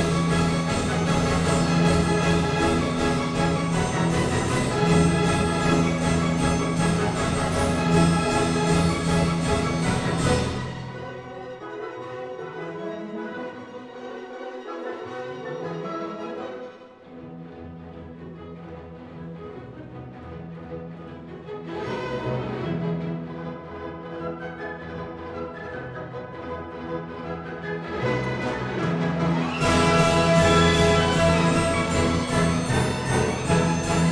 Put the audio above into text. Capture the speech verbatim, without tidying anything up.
(no speech)